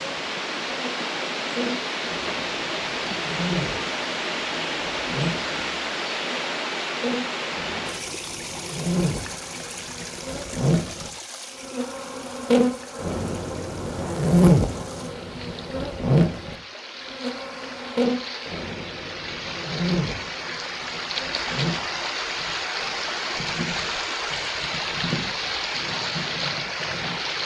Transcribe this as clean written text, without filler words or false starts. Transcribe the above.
(no speech)